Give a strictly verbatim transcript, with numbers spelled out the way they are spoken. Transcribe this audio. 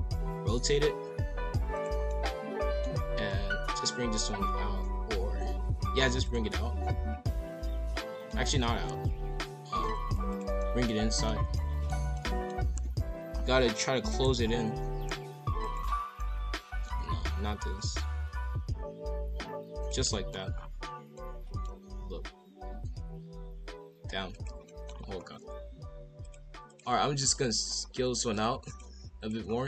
rotate it, and just bring this one out, or yeah, just bring it out. Actually, not out. Um, bring it inside. You gotta try to close it in. No, not this. Just like that. Look. Damn. Oh god. Alright, I'm just gonna scale this one out a bit more.